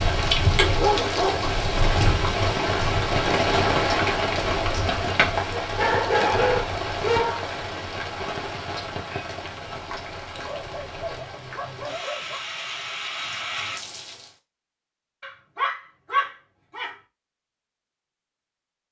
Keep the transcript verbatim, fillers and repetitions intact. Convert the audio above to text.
(no speech)